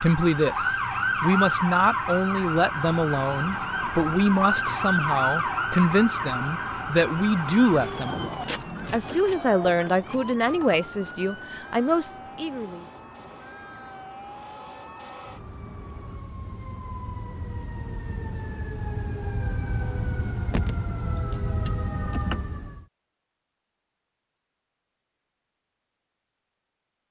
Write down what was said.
simply this: we must not only let them alone, but we must somehow convince them that we do let them alone. As soon as I learned I could in any way assist you, I most eagerly...